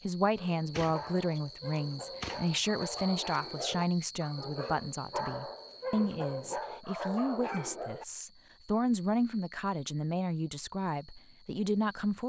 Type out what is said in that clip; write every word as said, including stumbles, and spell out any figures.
His white hands were all glittering with rings, and his shirt was finished off with shining stones where the buttons ought to be. The thing is, if you witnessed this, Thorn's running from the cottage in the manner you describe, that you did not come forward.